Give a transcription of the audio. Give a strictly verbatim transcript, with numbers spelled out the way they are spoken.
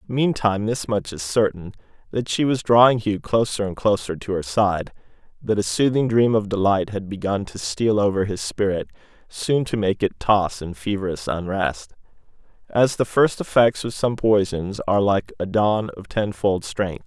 Meantime, this much is certain, that she was drawing Hugh closer and closer to her side, that a soothing dream of delight had begun to steal over his spirit, soon to make it toss in feverish unrest. As the first effects of some poisons are like a dawn of tenfold strength,